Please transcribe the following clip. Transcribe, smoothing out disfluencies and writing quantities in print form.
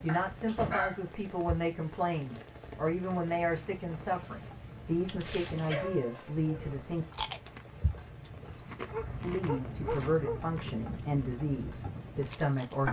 Do not sympathize with people when they complain, or even when they are sick and suffering. These mistaken ideas lead to perverted functioning and disease. The stomach or